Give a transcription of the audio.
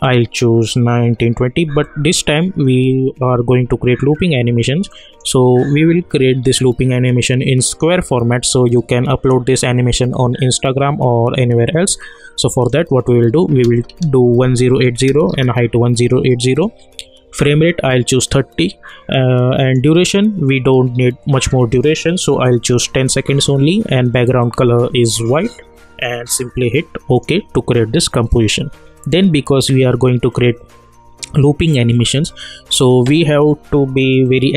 I'll choose 1920, but this time we are going to create looping animations. So we will create this looping animation in square format, so you can upload this animation on Instagram or anywhere else. So for that, what we will do 1080 and height 1080. Frame rate I'll choose 30, and duration we don't need much more duration, so I'll choose 10 seconds only, and background color is white, and simply hit OK to create this composition. Then because we are going to create looping animations, so we have to be very